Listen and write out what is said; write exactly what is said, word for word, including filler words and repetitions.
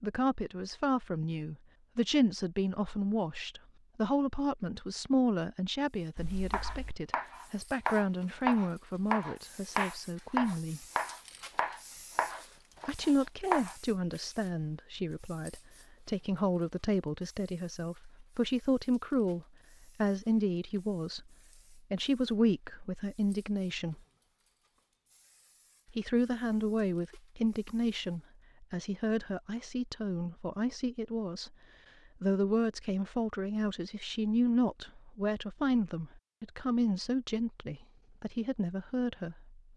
The carpet was far from new. The chintz had been often washed. The whole apartment was smaller and shabbier than he had expected, as background and framework for Margaret, herself so queenly. "I do not care to understand," she replied, taking hold of the table to steady herself, for she thought him cruel, as indeed he was, and she was weak with her indignation. He threw the hand away with indignation, as he heard her icy tone, for icy it was, though the words came faltering out as if she knew not where to find them. It had come in so gently that he had never heard her.